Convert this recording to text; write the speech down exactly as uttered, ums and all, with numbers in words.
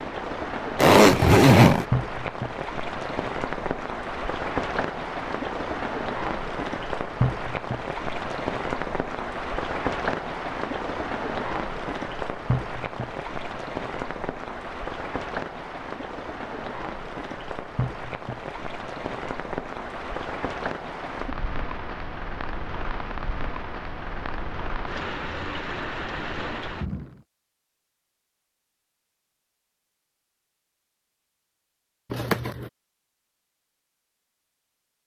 (no speech)